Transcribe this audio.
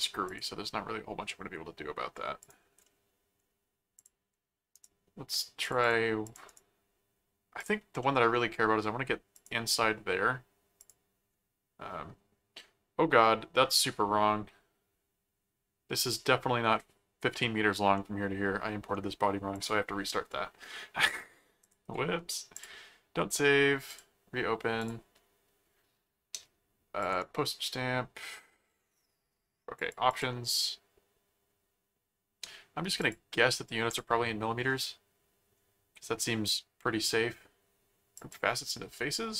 screwy, so there's not really a whole bunch I'm going to be able to do about that. Let's try... I think the one that I really care about is I want to get inside there. Oh god, that's super wrong. This is definitely not 15 meters long from here to here. I imported this body wrong, so I have to restart that. Whoops. Don't save. Reopen. Postage stamp. Okay, options. I'm just going to guess that the units are probably in millimeters, because that seems pretty safe. Group facets into faces.